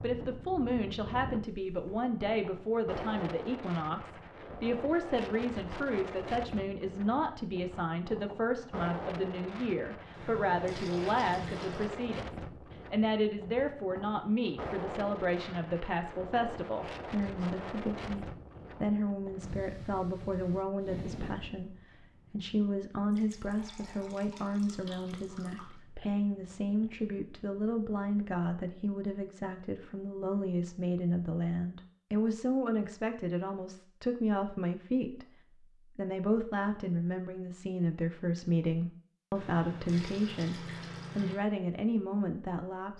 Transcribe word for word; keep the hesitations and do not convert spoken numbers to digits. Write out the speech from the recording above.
but if the full moon shall happen to be but one day before the time of the equinox, the aforesaid reason proves that such moon is not to be assigned to the first month of the new year, but rather to the last of the preceding, and that it is therefore not meet for the celebration of the Paschal festival. Mary, Mother, forgive me. Then her woman's spirit fell before the whirlwind of his passion, and she was on his breast with her white arms around his neck, paying the same tribute to the little blind god that he would have exacted from the lowliest maiden of the land. It was so unexpected it almost took me off my feet. Then they both laughed in remembering the scene of their first meeting, out of temptation, and dreading at any moment that lapse